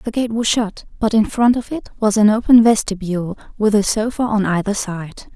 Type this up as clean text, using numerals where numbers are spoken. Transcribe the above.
The gate was shut, but in front of it was an open vestibule with a sofa on either side.